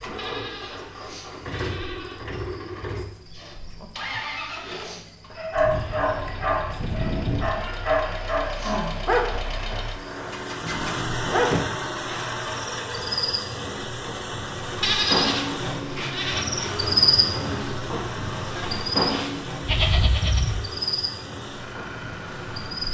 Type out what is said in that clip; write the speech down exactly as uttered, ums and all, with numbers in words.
(no speech)